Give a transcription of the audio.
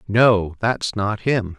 No, that's not him.